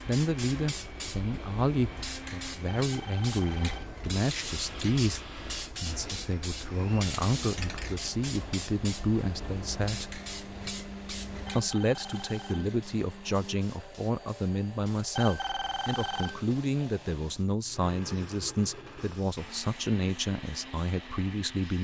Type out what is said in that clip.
Then the leader, King Ali, got very angry and gnashed his teeth and said they would throw my uncle into the sea if he didn't do as they said. I was led to take the liberty of judging of all other men by myself, and of concluding that there was no science in existence that was of such a nature as I had previously believed.